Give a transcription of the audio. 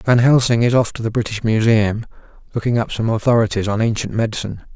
Van Helsing is off to the British Museum, looking up some authorities on ancient medicine.